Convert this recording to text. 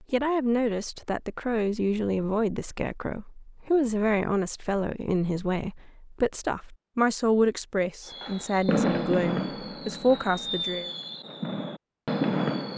Yet I have noticed that the crows usually avoid the Scarecrow, who is a very honest fellow in his way, but stuffed. My soul would express in sadness and gloom, his forecast the drear.